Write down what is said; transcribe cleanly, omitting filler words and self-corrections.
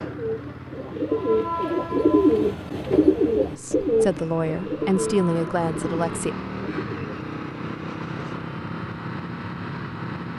said the lawyer, and stealing a glance at Alexei.